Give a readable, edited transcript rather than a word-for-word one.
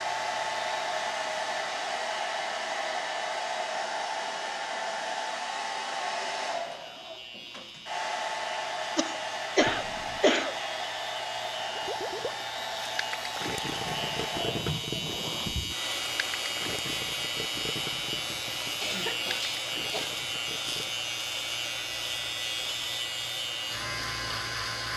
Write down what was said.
(no speech)